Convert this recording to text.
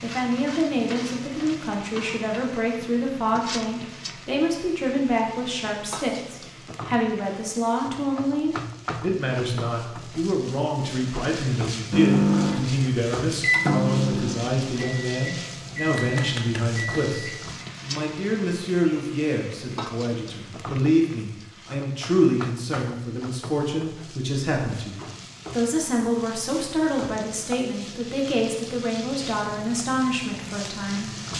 If any of the natives of the new country should ever break through the fog bank, they must be driven back with sharp sticks. Have you read this law, Tourmaline? It matters not. You were wrong to read Brightman as you did, continued Aramis, following with his eyes the young man, now vanishing behind the cliff. My dear Monsieur Louvière, said the coadjutor, believe me, I am truly concerned for the misfortune which has happened to you. Those assembled were so startled by this statement that they gazed at the Rainbow's daughter in astonishment for a time.